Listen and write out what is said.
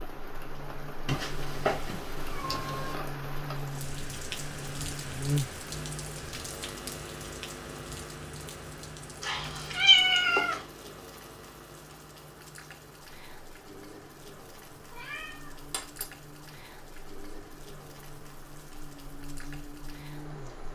(no speech)